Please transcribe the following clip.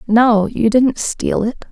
No, you didn't steal it.